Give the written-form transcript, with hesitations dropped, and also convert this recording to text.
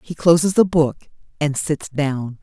He closes the book and sits down.